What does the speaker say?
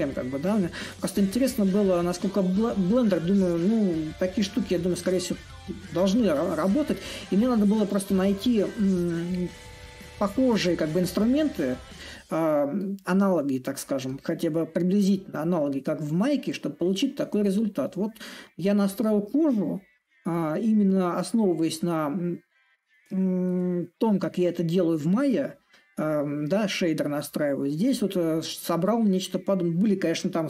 как бы, да. Просто интересно было, насколько Blender, думаю, такие штуки, я думаю, скорее всего, должны работать. И мне надо было просто найти похожие, как бы, инструменты, аналоги, так скажем, хотя бы приблизительно аналоги, как в майке, чтобы получить такой результат. Вот я настроил кожу, именно основываясь на том, как я это делаю в Maya, да, шейдер настраиваю. Здесь вот собрал нечто подобное. Были, конечно, там